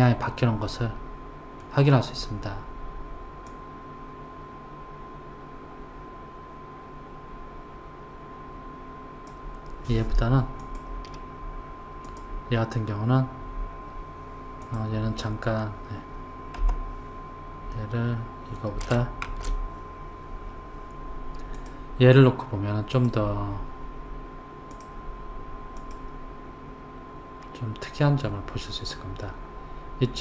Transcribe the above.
방향이 바뀌는 것을 확인할 수 있습니다. 얘보다는 얘 같은 경우는 얘는 잠깐 얘를 이거보다 얘를 놓고 보면 좀 특이한 점을 보실 수 있을 겁니다.